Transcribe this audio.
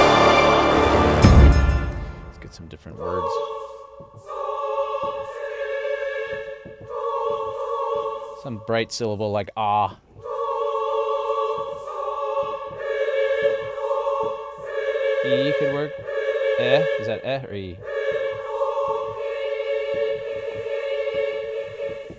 Let's get some different words. Some bright syllable like ah. E could work. Eh? Is that eh or E?